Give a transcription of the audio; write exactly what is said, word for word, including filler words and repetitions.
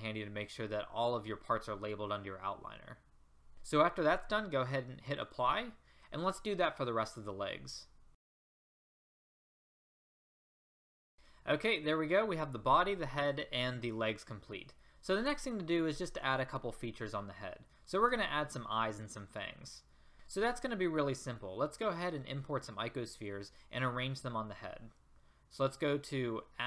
handy to make sure that all of your parts are labeled under your outliner. So after that's done, go ahead and hit apply, and let's do that for the rest of the legs. Okay, there we go. We have the body, the head, and the legs complete. So the next thing to do is just to add a couple features on the head. So we're going to add some eyes and some fangs. So that's going to be really simple. Let's go ahead and import some icospheres and arrange them on the head. So let's go to